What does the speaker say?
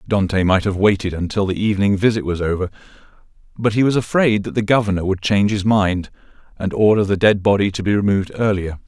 Dante might have waited until the evening visit was over, but he was afraid that the governor would change his mind and order the dead body to be removed earlier.